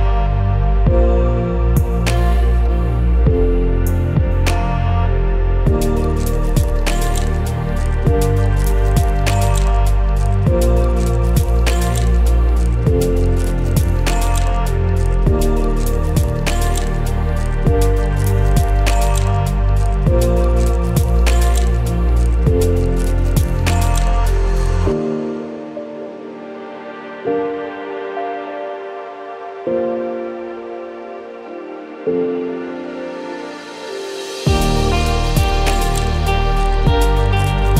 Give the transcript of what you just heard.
(no speech)